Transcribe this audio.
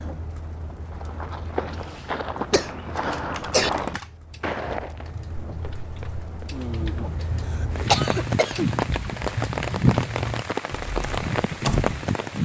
(no speech)